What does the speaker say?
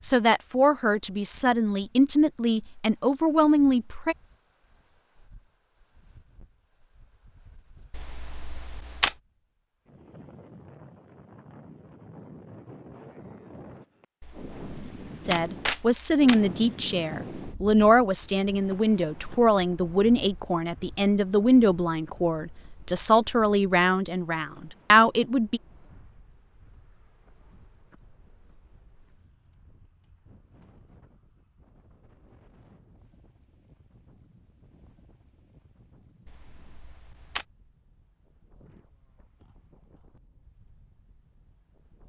so that for her to be suddenly, intimately, and overwhelmingly praised. Was sitting in the deep chair. Lenora was standing in the window, twirling the wooden acorn at the end of the window blind cord, desultorily round and round. Now it would be